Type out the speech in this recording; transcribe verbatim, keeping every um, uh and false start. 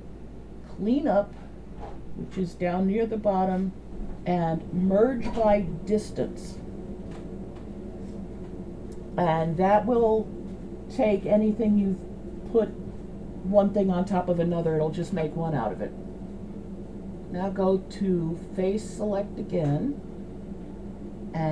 clean up, which is down near the bottom, and merge by distance. And that will take anything you've put one thing on top of another, it'll just make one out of it. Now go to face select again,